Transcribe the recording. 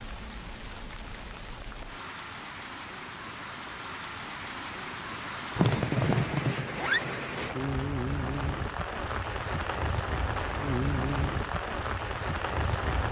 (no speech)